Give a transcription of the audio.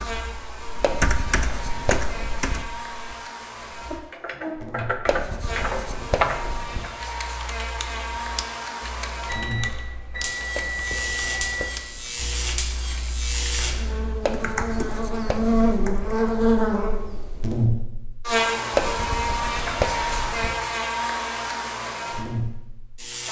(no speech)